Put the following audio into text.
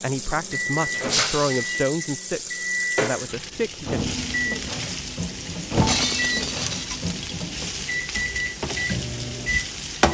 and he practiced much with the throwing of stones and sticks, so that with a stick he could...